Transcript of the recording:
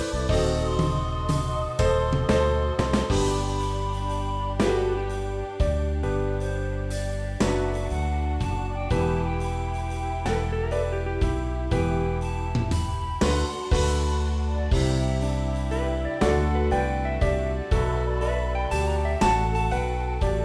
(no speech)